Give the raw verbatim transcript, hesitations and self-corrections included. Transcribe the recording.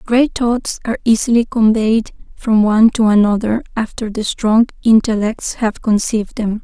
Great thoughts are easily conveyed from one to another after the strong intellects have conceived them.